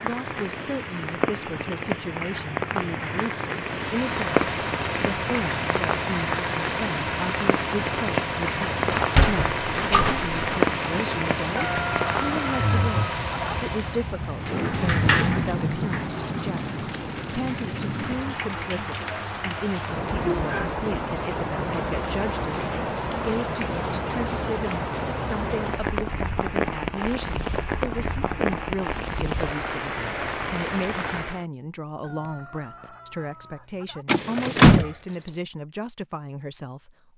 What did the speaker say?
Ralph was certain that this was her situation only by instinct, in advance, foreformed that in such an event Osmond's displeasure would do. "No, in that case, Mr. Rosedew does, and he has the right." It was difficult to interrogate without appearing to suggest. Pansy's supreme simplicity, and innocence even more complete than Isabel had yet judged it, gave to the most tentative inquiry something of the effect of an admonition. There was something brilliant in her lucidity, and it made her companion draw a long breath. Her expectation, almost placed in the position of justifying herself,